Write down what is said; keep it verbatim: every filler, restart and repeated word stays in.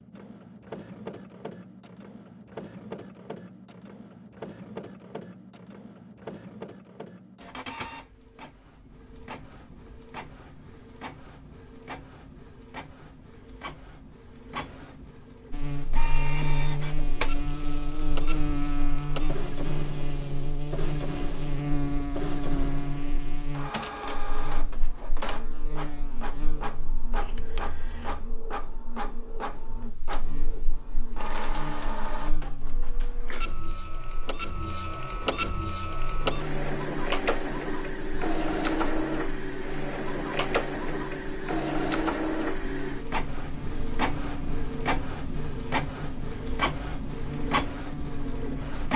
(no speech)